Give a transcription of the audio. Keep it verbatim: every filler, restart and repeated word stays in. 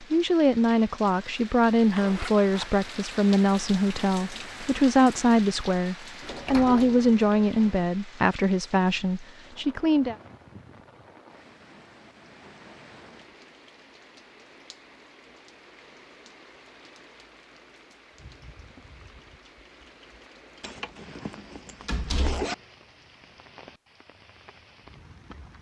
Usually at nine o'clock she brought in her employer's breakfast from the Nelson Hotel, which was outside the square, and while he was enjoying it in bed, after his fashion, she cleaned out.